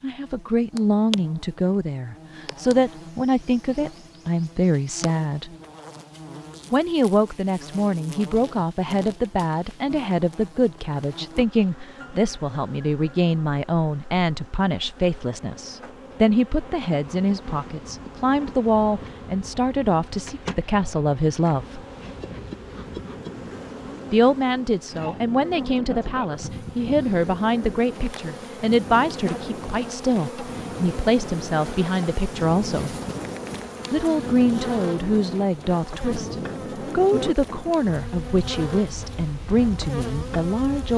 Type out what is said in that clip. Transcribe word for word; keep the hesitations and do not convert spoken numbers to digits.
I have a great longing to go there, so that when I think of it, I am very sad." When he awoke the next morning, he broke off a head of the bad and a head of the good cabbage, thinking, "This will help me to regain my own and to punish faithlessness." Then he put the heads in his pockets, climbed the wall, and started off to seek the castle of his love. The old man did so, and when they came to the palace, he hid her behind the great picture, and advised her to keep quite still, and he placed himself behind the picture also. "Little green toad, whose leg doth twist, go to the corner of which you wist, and bring to me the large